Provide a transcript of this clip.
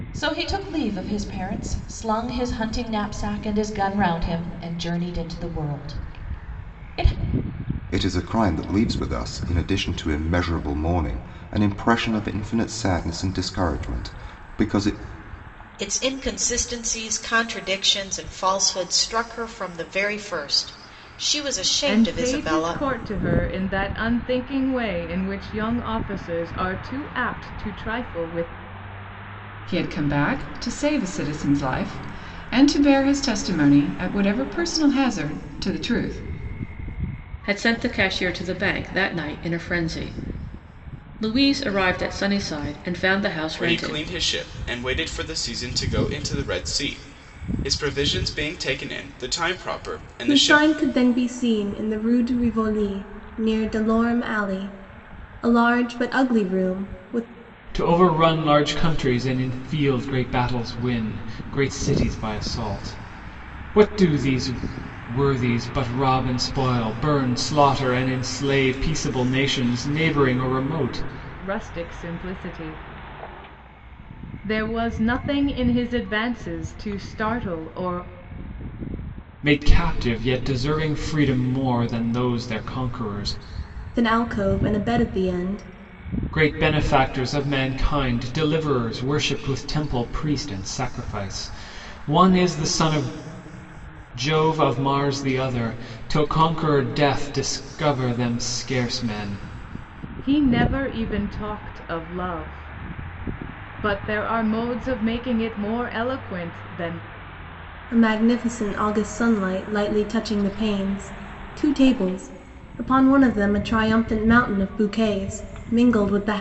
So he took leave of his parents, slung his hunting knapsack and his gun round him, and journeyed into the world. It is a crime that leaves with us, in addition to immeasurable mourning, an impression of infinite sadness and discouragement, because its inconsistencies, contradictions, and falsehoods struck her from the very first. She was ashamed of Isabella, and paid his court to her in that unthinking way in which young officers are too apt to trifle with. He had come back to save a citizen's life, and to bear his testimony, at whatever personal hazard, to the truth. Had sent the cashier to the bank that night in a frenzy. Louise arrived at Sunnyside and found the house rented. He cleaned his ship and waited for the season to go into the Red Sea. His provisions being taken in, the time proper, and the ship... The sign could then be seen in the Rue de Rivoli, near Delorme Alley. A large but ugly room, with... To overrun large countries and in field great battles win, great cities by assault. What do these worthies but rob and spoil, burn, slaughter, and enslave peaceable nations, neighboring or remote? Rustic simplicity. There was nothing in his advances to startle or... Made captive, yet deserving freedom more than those their conquerors. An alcove and a bed at the end. Great benefactors of mankind, deliverers, worshipped with temple, priest, and sacrifice. One is the son of Jove, of Mars the other, till conqueror death discover them scarce men. He never even talked of love. But there are modes of making it more eloquent than... A magnificent August sunlight lightly touching the panes. 2 tables. Upon one of them a triumphant mountain of bouquets, mingled with the